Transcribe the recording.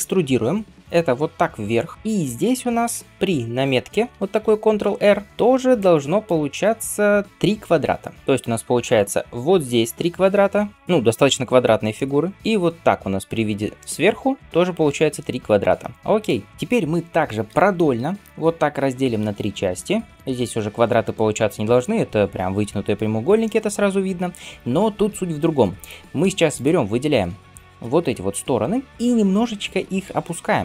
экструдируем. Это вот так вверх. И здесь у нас при наметке, вот такой Ctrl-R, тоже должно получаться 3 квадрата. То есть у нас получается вот здесь 3 квадрата, ну, достаточно квадратные фигуры. И вот так у нас при виде сверху тоже получается 3 квадрата. Окей. Теперь мы также продольно вот так разделим на 3 части. Здесь уже квадраты получаться не должны, это прям вытянутые прямоугольники, это сразу видно. Но тут суть в другом. Мы сейчас берем, выделяем вот эти вот стороны и немножечко их опускаем.